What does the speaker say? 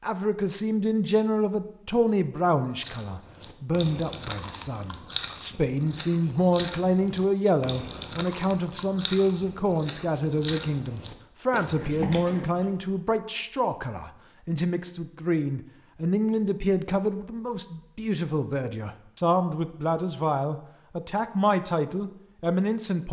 Africa seemed in general of a tawny brownish colour, burned up by the sun. Spain seemed more inclining to a yellow, on account of some fields of corn scattered over the kingdom. France appeared more inclining to a bright straw colour, intermixed with green, and England appeared covered with the most beautiful verdure. Armed with bladders vile, attack my title, eminence, and